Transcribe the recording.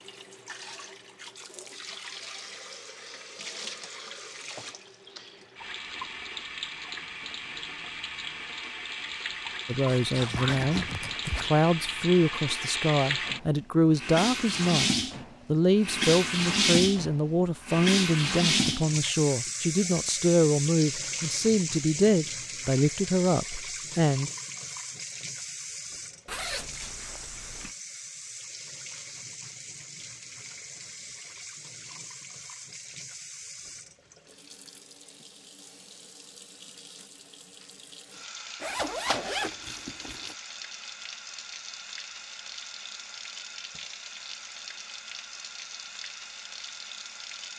Rose over the land. The clouds flew across the sky, and it grew as dark as night. The leaves fell from the trees, and the water foamed and dashed upon the shore. She did not stir or move, and seemed to be dead. They lifted her up, and...